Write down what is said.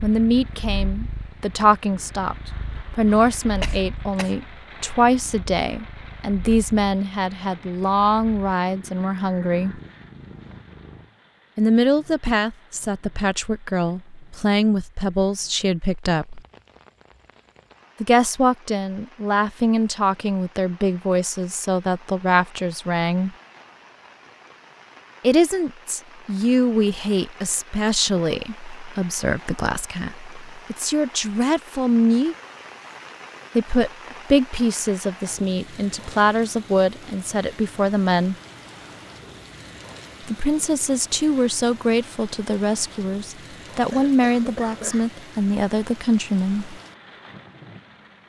When the meat came, the talking stopped, for Norsemen ate only twice a day, and these men had had long rides and were hungry. In the middle of the path sat the patchwork girl, playing with pebbles she had picked up. The guests walked in, laughing and talking with their big voices so that the rafters rang. "It isn't you we hate especially," observed the glass cat. "It's your dreadful meat." They put big pieces of this meat into platters of wood and set it before the men. The princesses too were so grateful to the rescuers that one married the blacksmith and the other the countryman.